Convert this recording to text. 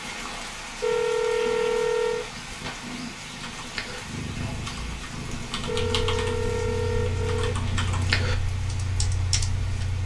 (no speech)